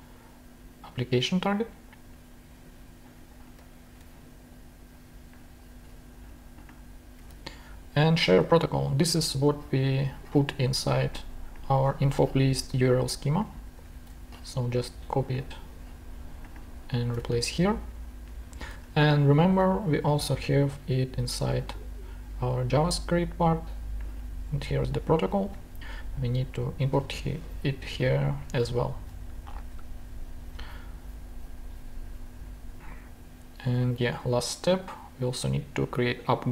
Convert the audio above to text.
application target. And share protocol. This is what we put inside our info.plist URL schema. So just copy it and replace here. And remember, we also have it inside our JavaScript part. And here's the protocol. We need to import it here as well. And yeah, last step, we also need to create app